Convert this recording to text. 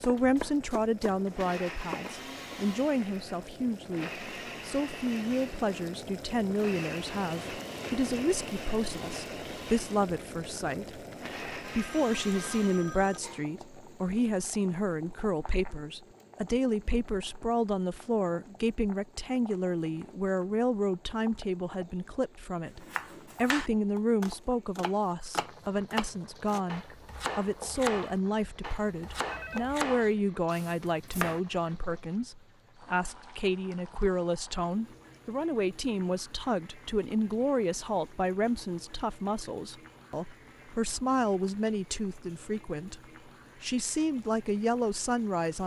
So Remsen trotted down the bridle paths, enjoying himself hugely. So few real pleasures do 10 millionaires have. It is a risky process, this love at first sight. Before she has seen him in Bradstreet, or he has seen her in curl papers. A daily paper sprawled on the floor, gaping rectangularly where a railroad timetable had been clipped from it. Everything in the room spoke of a loss, of an essence gone, of its soul and life departed. "Now where are you going, I'd like to know, John Perkins?" asked Katy in a querulous tone. The runaway team was tugged to an inglorious halt by Remsen's tough muscles. Her smile was many-toothed and frequent. She seemed like a yellow sunrise on